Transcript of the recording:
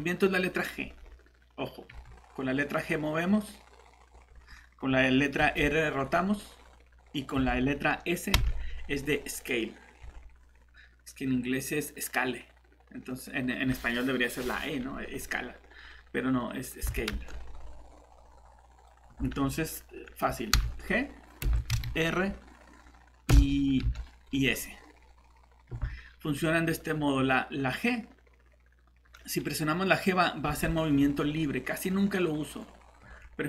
Movimiento es la letra G. Ojo, con la letra G movemos, con la letra R rotamos y con la letra S es de scale. Es que en inglés es scale. Entonces en español debería ser la E, ¿no? Escala. Pero no, es scale. Entonces, fácil. G, R y S. Funcionan de este modo. La G, si presionamos la G va a ser movimiento libre. Casi nunca lo uso.